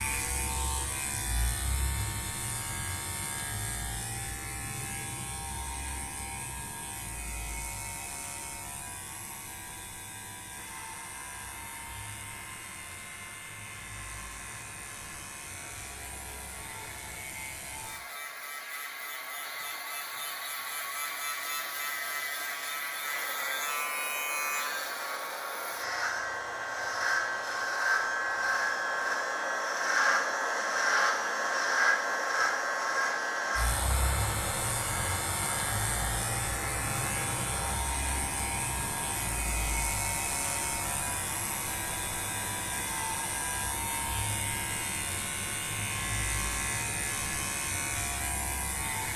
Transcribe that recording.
(no speech)